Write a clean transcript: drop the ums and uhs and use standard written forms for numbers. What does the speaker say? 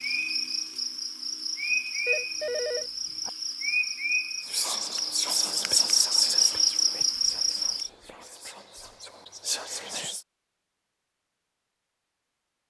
(no speech)